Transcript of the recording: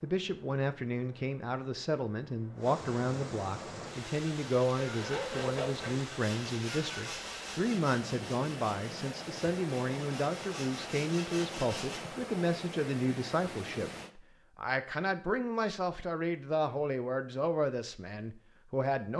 The bishop one afternoon came out of the settlement and walked around the block, intending to go on a visit to one of his new friends in the district. 3 months had gone by since the Sunday morning when Dr. Bruce came into his pulpit with the message of the new discipleship. "I cannot bring myself to read the holy words over this man, who had no